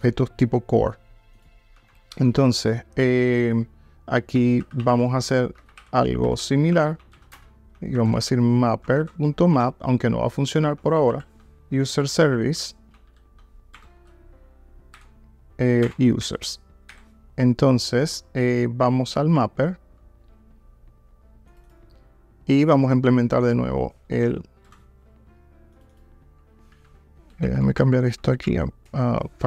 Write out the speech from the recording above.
objetos tipo core. Entonces, aquí vamos a hacer algo similar. Y vamos a decir mapper.map, aunque no va a funcionar por ahora. User service. Users. Entonces, vamos al mapper. Y vamos a implementar de nuevo el... déjame cambiar esto aquí para